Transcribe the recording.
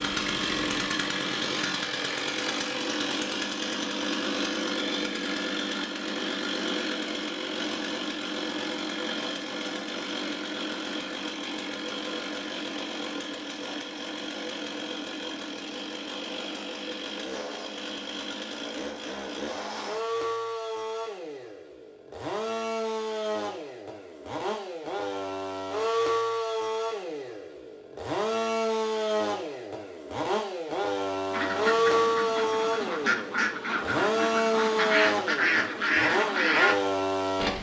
(no speech)